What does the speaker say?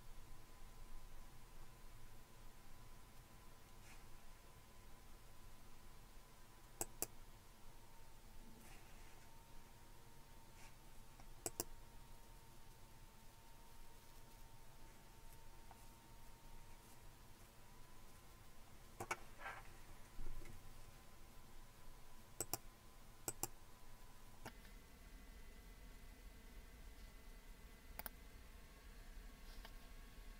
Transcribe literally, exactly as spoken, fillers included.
(no speech)